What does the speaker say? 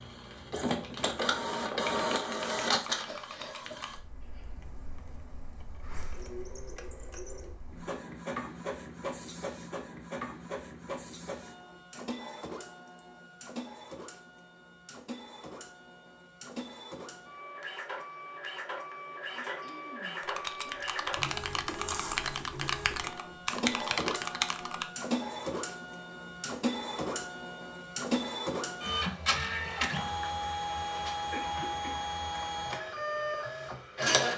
(no speech)